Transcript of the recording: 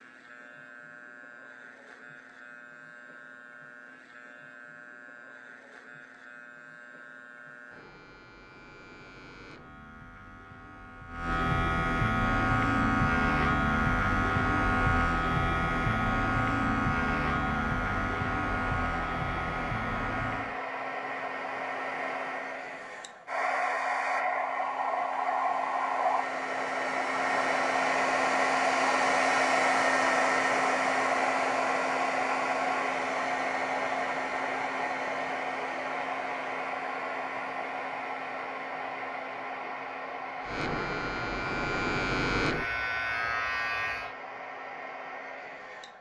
(no speech)